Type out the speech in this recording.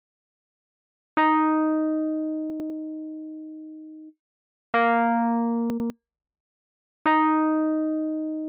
(no speech)